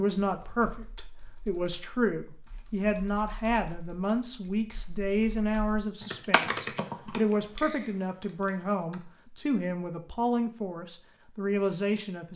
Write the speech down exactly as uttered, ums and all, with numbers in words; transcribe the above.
was not perfect. It was true. He had not had the months, weeks, days, and hours of suspense, but it was perfect enough to bring home to him with appalling force the realization of